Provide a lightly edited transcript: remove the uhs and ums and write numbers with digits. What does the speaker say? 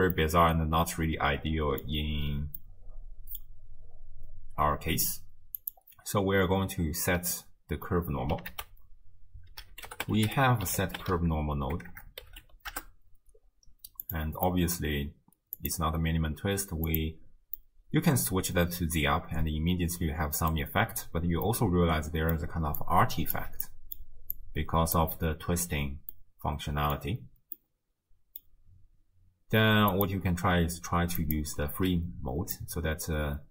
very bizarre and not really ideal in our case. So we are going to set the curve normal. We have a set curve normal node, and obviously it's not a minimum twist. You can switch that to Z up and immediately you have some effect, but you also realize there is a kind of artifact because of the twisting functionality. Then what you can try is to use the free mode so that